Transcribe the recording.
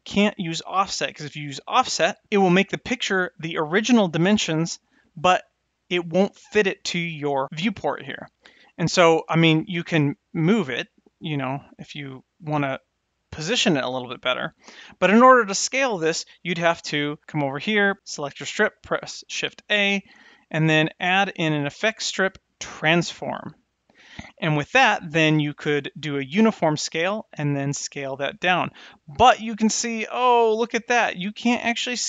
can't use offset, because if you use offset, it will make the picture the original dimensions, but it won't fit it to your viewport here. And so, I mean, you can move it, you know, if you want to position it a little bit better. But in order to scale this, you'd have to come over here, select your strip, press Shift A, and then add in an effect strip transform. And with that, then you could do a uniform scale and then scale that down. But you can see, oh, look at that. You can't actually